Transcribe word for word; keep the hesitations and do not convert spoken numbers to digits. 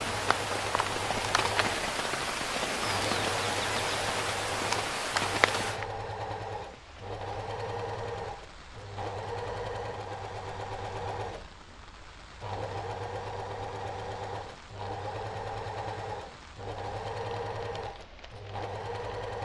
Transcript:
(no speech)